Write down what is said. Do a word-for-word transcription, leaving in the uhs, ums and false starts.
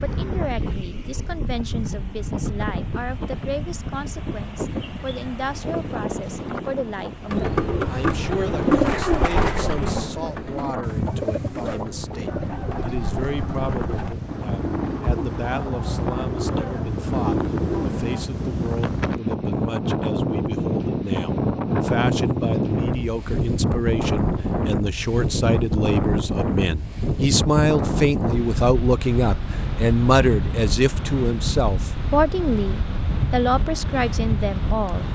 But indirectly, these conventions of business life are of the gravest consequence for the industrial process and for the life of the people. I'm sure that we just waded some salt water into it by mistake. It is very probable that, had the Battle of Salamis never been fought, the face of the world would have been much as we behold it now, fashioned by the mediocre inspiration and the short-sighted labors of men. He smiled faintly without looking up, and muttered as if to himself, "Accordingly, the law prescribes in them all